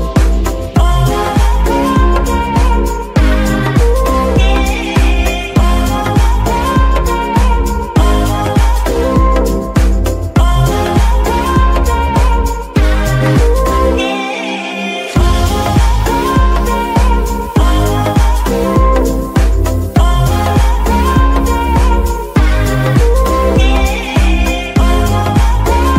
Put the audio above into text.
(no speech)